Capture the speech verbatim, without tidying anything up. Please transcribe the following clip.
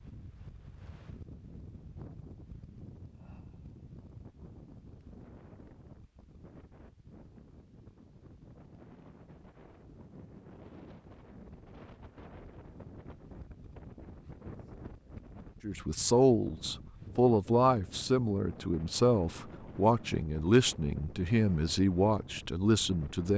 With souls full of life similar to himself, watching and listening to him as he watched and listened to them.